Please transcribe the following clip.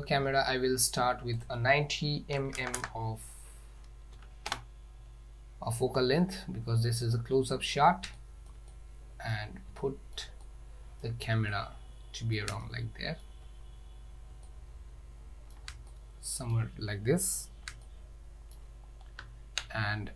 camera, I will start with a 90 mm of a focal length because this is a close-up shot, and put the camera to be around like that, somewhere like this, and